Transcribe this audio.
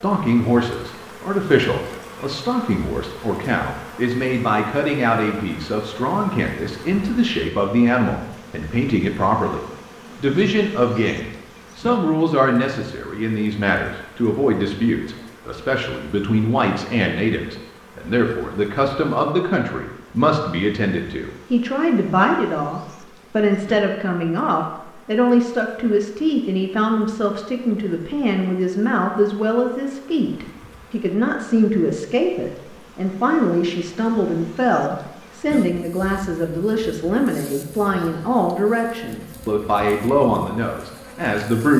Stalking horses. Artificial. A stalking horse, or cow, is made by cutting out a piece of strong canvas into the shape of the animal and painting it properly. Division of game. Some rules are necessary in these matters to avoid disputes, especially between whites and natives, and therefore the custom of the country must be attended to. He tried to bite it off, but instead of coming off, it only stuck to his teeth, and he found himself sticking to the pan with his mouth as well as his feet. He could not seem to escape it, and finally she stumbled and fell, sending the glasses of delicious lemonade flying in all directions. Followed by a blow on the nose, as the bruise